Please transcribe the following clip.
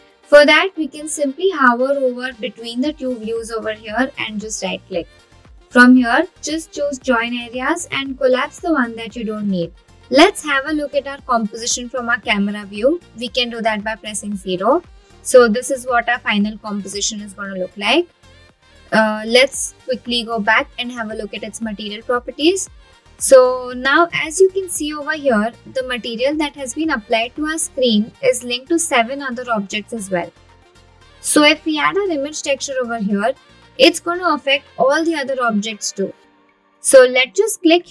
For that, we can simply hover over between the two views over here and just right click. From here, just choose join areas and collapse the one that you don't need. Let's have a look at our composition from our camera view. We can do that by pressing 0. So this is what our final composition is going to look like. Let's quickly go back and have a look at its material properties. So now as you can see over here, the material that has been applied to our screen is linked to 7 other objects as well. So if we add our image texture over here, it's going to affect all the other objects too. So let's just click